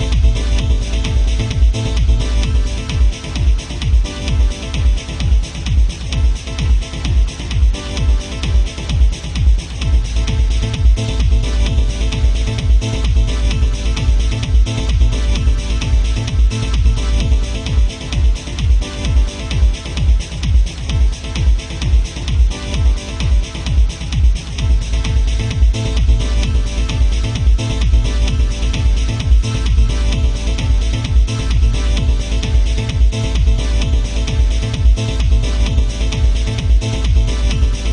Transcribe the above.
(no speech)